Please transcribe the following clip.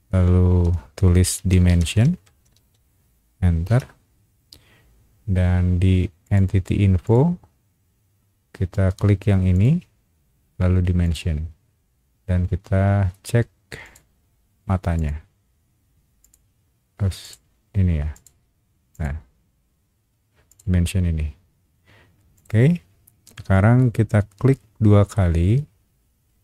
lalu tulis dimension, enter, dan di entity info kita klik yang ini lalu dimension, dan kita cek matanya. Terus ini ya, nah dimension ini. Oke, sekarang kita klik 2 kali